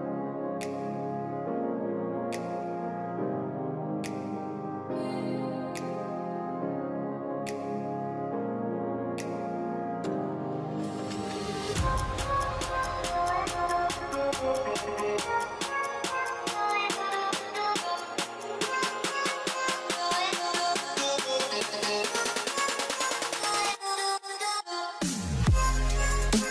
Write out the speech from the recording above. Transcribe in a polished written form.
(no speech)